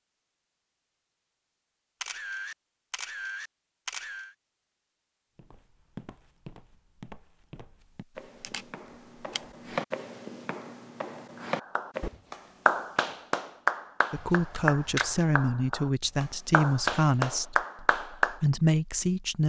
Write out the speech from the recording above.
The cool coach of ceremony to which that team was harnessed, and makes each